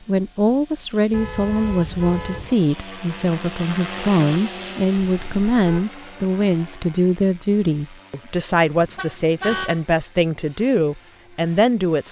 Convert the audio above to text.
When all was ready, Solomon was wont to seat himself upon his throne, and would command the winds to do their duty. Decide what's the safest and best thing to do, and then do it